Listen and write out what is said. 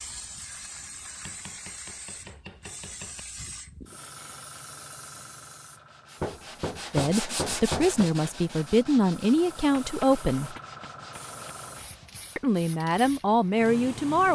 Said, the prisoner must be forbidden on any account to open. Certainly, madam, I'll marry you tomorrow.